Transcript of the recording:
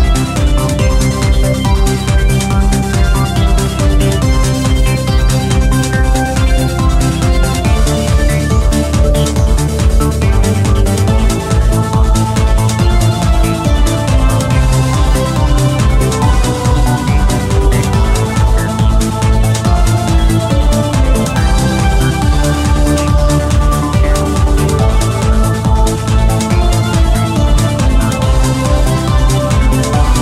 (no speech)